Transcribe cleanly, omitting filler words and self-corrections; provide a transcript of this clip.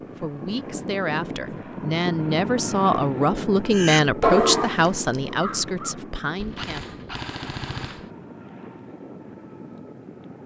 For weeks thereafter Nan never saw a rough-looking man approach the house on the outskirts of Pine Camp.